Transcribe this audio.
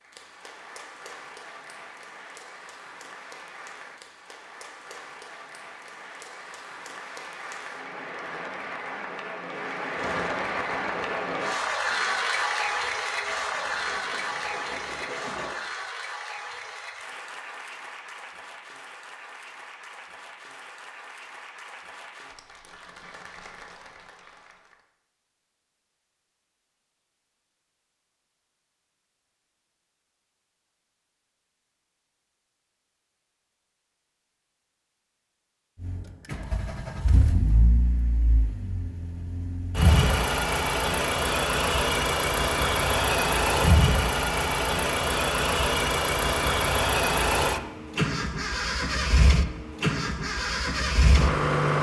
(no speech)